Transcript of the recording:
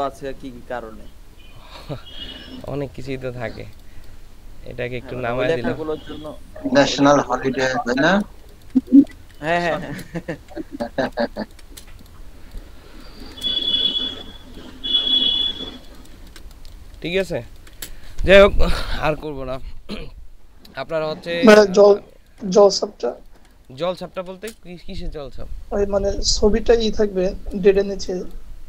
আছে কি কি কারণে? অনেক কিছুই তো থাকে, এটাকে একটু নামায় দিলাম লেখাগুলোর জন্য। ন্যাশনাল হলিডে তাই না? হ্যাঁ হ্যাঁ ঠিক আছে, যাই হোক আর করব না। আপনারা হচ্ছে জলছাপটা বলতে কিসের জলছাপ? ওই মানে ছবিটাই থাকবে ডেডের নিচে